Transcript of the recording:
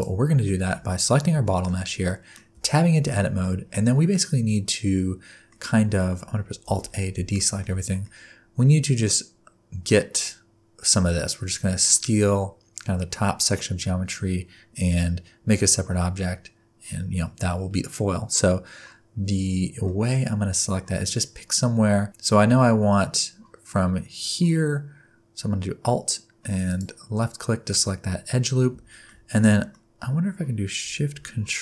But we're going to do that by selecting our bottle mesh here, tabbing into edit mode, and then we basically need to I'm going to press Alt-A to deselect everything. We need to just get some of this. We're just going to steal kind of the top section of geometry and make a separate object, and that will be the foil. So the way I'm going to select that is just pick somewhere. So I know I want from here, so I'm going to do Alt and left click to select that edge loop, and then I wonder if I can do Shift Control